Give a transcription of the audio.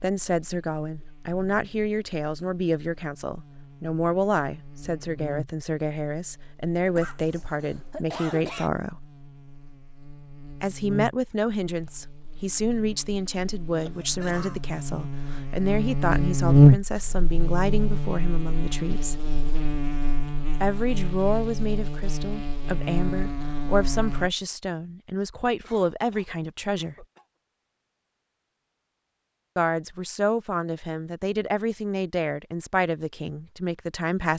Then said Sir Gawain, I will not hear your tales nor be of your counsel. No more will I, said Sir Gareth and Sir Gaheris, and therewith they departed, making great sorrow. As he met with no hindrance, he soon reached the enchanted wood which surrounded the castle, and there he thought he saw the Princess Sunbeam gliding before him among the trees. Every drawer was made of crystal, of amber, or of some precious stone, and was quite full of every kind of treasure. The guards were so fond of him that they did everything they dared, in spite of the king, to make the time pass